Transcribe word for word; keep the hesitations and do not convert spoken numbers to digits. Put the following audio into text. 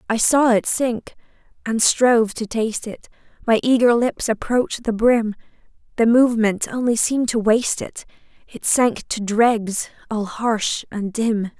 I saw it sink, and strove to taste it. My eager lips approached the brim. The movement only seemed to waste it. It sank to dregs, all harsh and dim.